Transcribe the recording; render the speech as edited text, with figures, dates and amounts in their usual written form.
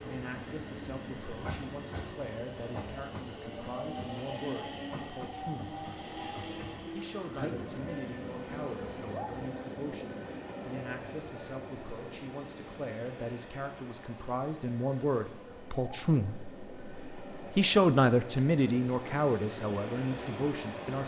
In Axis of Self-Reproach he once declared that his character was comprised in one word, poltroon. He showed neither timidity nor cowardice, however, in his devotion. In an Axis of Self-Reproach he once declared that his character was comprised in one word, poltroon. He showed neither timidity nor cowardice, however, in his devotion. In our